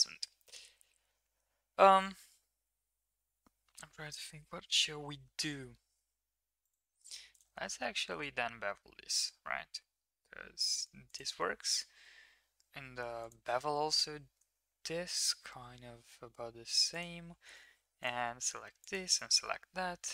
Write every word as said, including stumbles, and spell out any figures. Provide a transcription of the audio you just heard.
important. Um, I'm trying to think, what shall we do? Let's actually then bevel this, right? Because this works, and uh, bevel also this, kind of about the same, and select this and select that.